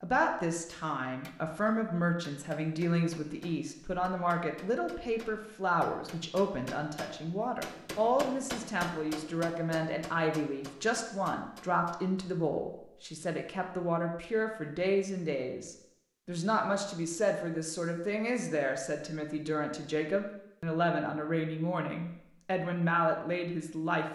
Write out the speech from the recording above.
About this time, a firm of merchants having dealings with the East put on the market little paper flowers which opened on touching water. Old Mrs. Temple used to recommend an ivy leaf, just one, dropped into the bowl. She said it kept the water pure for days and days. "There's not much to be said for this sort of thing, is there?" said Timothy Durrant to Jacob. At 11 on a rainy morning, Edwin Mallett laid his life